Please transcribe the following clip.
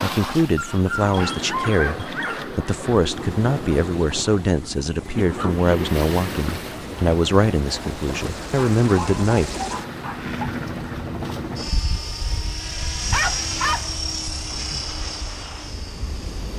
I concluded from the flowers that she carried that the forest could not be everywhere so dense as it appeared from where I was now walking, and I was right in this conclusion. I remembered that night